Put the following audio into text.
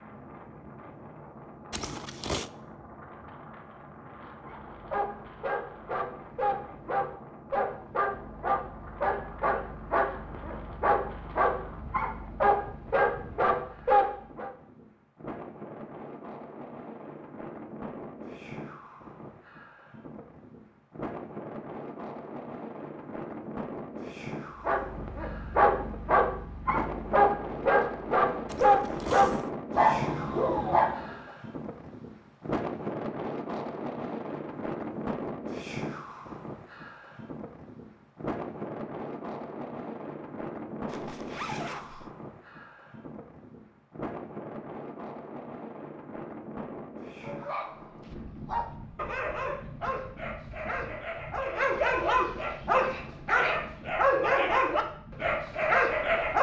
(no speech)